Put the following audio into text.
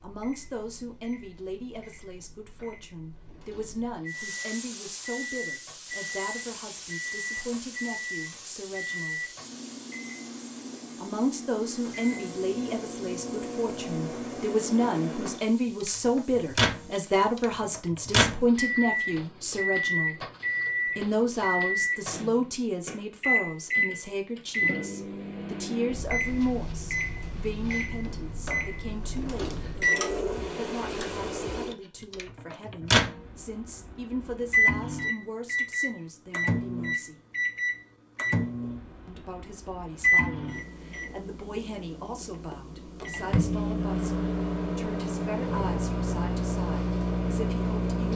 Amongst those who envied Lady Eversleigh's good fortune, there was none whose envy was so bitter as that of her husband's disappointed nephew, Sir Reginald. Amongst those who envied Lady Eversleigh's good fortune, there was none whose envy was so bitter as that of her husband's disappointed nephew, Sir Reginald. In those hours the slow tears made furrows in his haggard cheeks, the tears of remorse, vain repentance, that came too late for earth, but not perhaps heavily too late for heaven, since, even for this last and worst of sinners, there might be mercy. And about his body spirally, and the boy Henny also bowed, beside his fallen Bosco, and turned his fettered eyes from side to side, as if he hoped even